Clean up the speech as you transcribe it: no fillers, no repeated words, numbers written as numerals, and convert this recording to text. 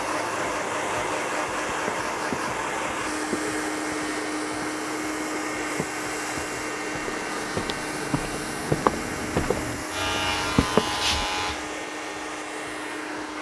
(no speech)